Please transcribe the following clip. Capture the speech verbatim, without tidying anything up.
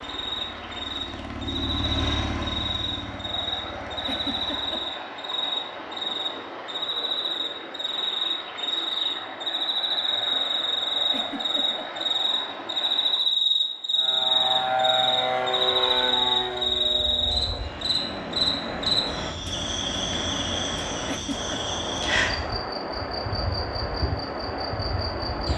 (no speech)